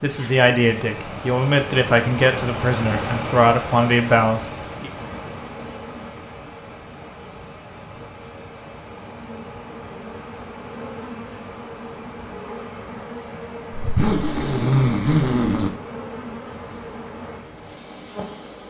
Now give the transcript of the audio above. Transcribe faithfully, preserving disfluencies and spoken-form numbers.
This is the idea, Dick. You'll admit that if I can get to the prisoner and throw out a quantity of ballast...